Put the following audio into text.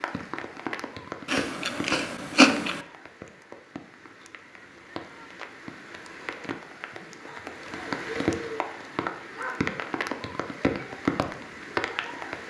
(no speech)